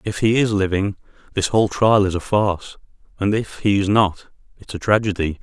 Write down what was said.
If he is living, this whole trial is a farce, and if he is not, it's a tragedy,